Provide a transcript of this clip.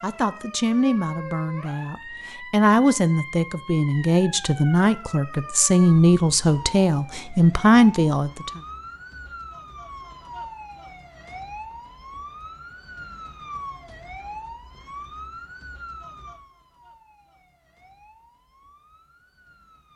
I thought the chimney might have burned out, and I was in the thick of being engaged to the night clerk at the Singing Needles Hotel in Pineville at the time.